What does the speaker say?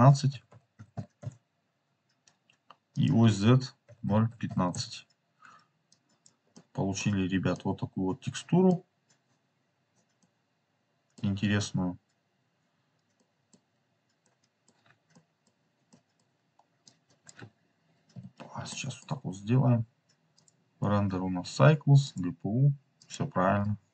0,15. И ось Z 0,15. Получили, ребят, вот такую вот текстуру интересную. Сейчас вот так вот сделаем. Рендер у нас Cycles, GPU. Все правильно.